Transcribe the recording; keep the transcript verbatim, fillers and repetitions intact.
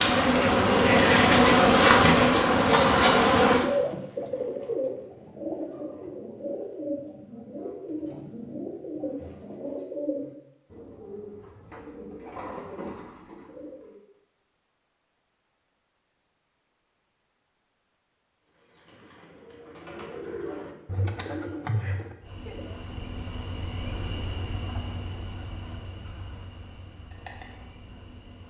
(no speech)